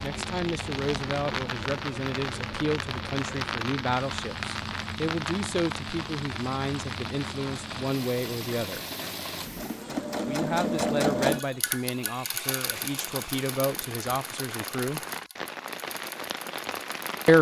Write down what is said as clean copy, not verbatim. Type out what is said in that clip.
Next time Mr. Roosevelt or his representatives appeal to the country for new battleships, they will do so to people whose minds have been influenced one way or the other. Will you have this letter read by the commanding officer of each torpedo boat to his officers and crew?